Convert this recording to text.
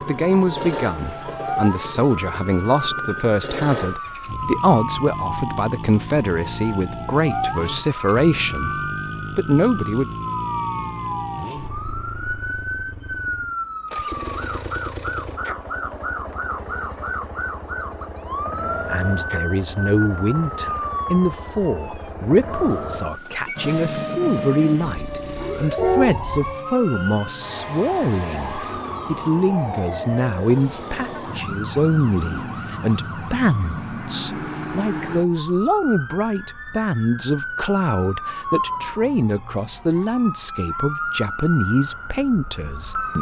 The game was begun, and the soldier having lost the first hazard, the odds were offered by the Confederacy with great vociferation, but nobody would. And there is no winter. In the fall, ripples are catching a silvery light, and threads of foam are swirling. It lingers now in patches only, and bands, like those long bright bands of cloud that train across the landscape of Japanese painters.